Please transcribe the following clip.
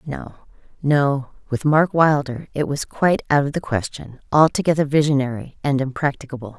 No, with Mark Wilder, it was quite out of the question, altogether visionary and impracticable.